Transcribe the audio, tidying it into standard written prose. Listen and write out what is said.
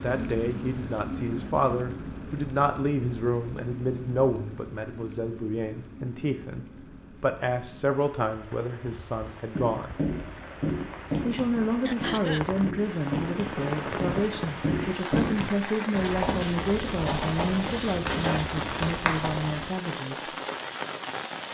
That day he did not see his father, who did not leave his room and admitted no one but Mademoiselle Bourienne and Tíkhon, but asked several times whither his son had gone. "He shall no longer be hurried and driven by the fear of starvation, which at present presses no less on the greater part of the uncivilized communities penetrated by mere savages."